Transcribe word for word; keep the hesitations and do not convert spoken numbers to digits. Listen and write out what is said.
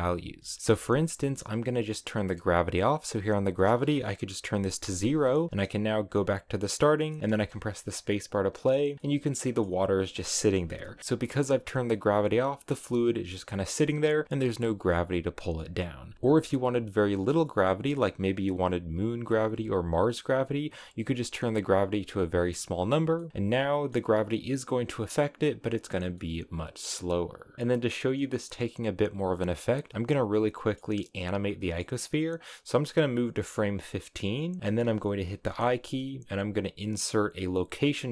values. So for instance, I'm going to just turn the gravity off. So here on the gravity, I could just turn this to zero, and I can now go back to the starting, and then I can press the spacebar to play, and you can see the water is just sitting there. So because I've turned the gravity off, the fluid is just kind of sitting there, and there's no gravity to pull it down. Or if you wanted very little gravity, like maybe you wanted moon gravity or Mars gravity, you could just turn the gravity to a very small number, and now the gravity is going to affect it, but it's going to be much slower. And then to show you this taking a bit more of an effect, I'm going to really quickly animate the icosphere. So I'm just going to move to frame fifteen, and then I'm going to hit the I key, and I'm going to insert a location